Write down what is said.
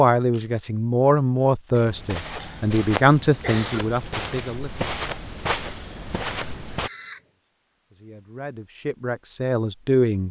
while he was getting more and more thirsty, and he began to think he would have to dig a little, as he had read of shipwrecked sailors doing.